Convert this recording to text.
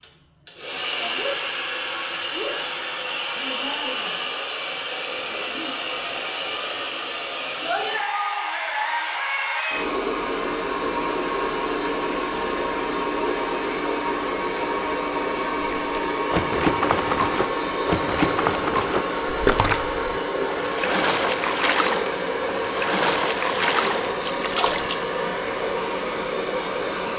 (no speech)